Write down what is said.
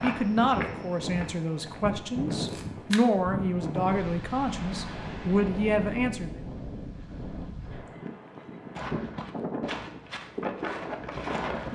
He could not, of course, answer those questions, nor, he was doggedly conscious, would he have answered them.